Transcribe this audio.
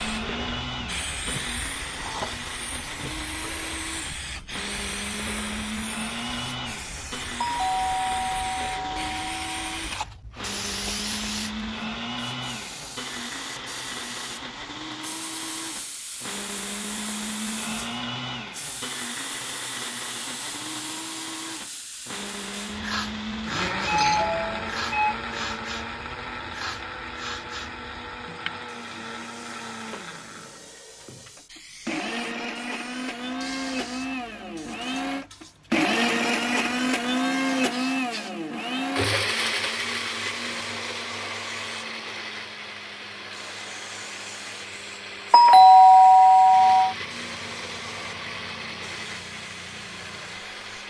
(no speech)